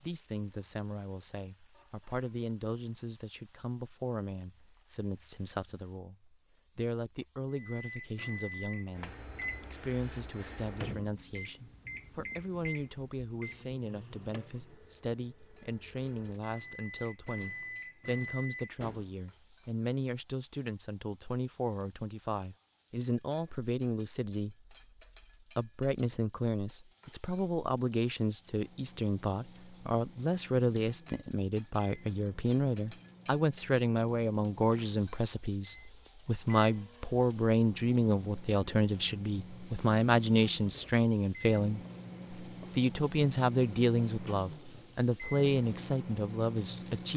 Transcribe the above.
These things, the samurai will say, are part of the indulgences that should come before a man submits himself to the rule. They are like the early gratifications of young men, experiences to establish renunciation. For everyone in Utopia who is sane enough to benefit, study, and training last until 20. Then comes the travel year, and many are still students until 24 or 25. It is an all-pervading lucidity, a brightness and clearness. Its probable obligations to Eastern thought are less readily estimated by a European writer. I went threading my way among gorges and precipices, with my poor brain dreaming of what the alternatives should be, with my imagination straining and failing. The Utopians have their dealings with love, and the play and excitement of love is achieved